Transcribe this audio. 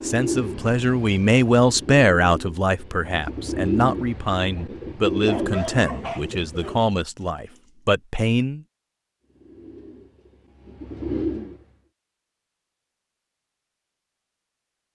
Sense of pleasure we may well spare out of life perhaps, and not repine, but live content, which is the calmest life. But pain?